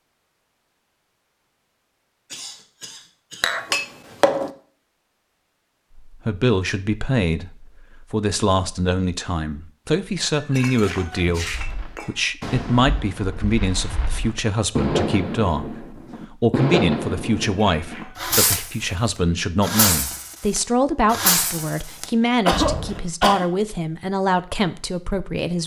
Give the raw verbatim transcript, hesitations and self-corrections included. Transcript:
Her bill should be paid for this last and only time. Sophie certainly knew a good deal, which it might be for the convenience of the future husband to keep dark, or convenient for the future wife that the future husband should not know. They strolled about afterward. He managed to keep his daughter with him and allowed Kemp to appropriate his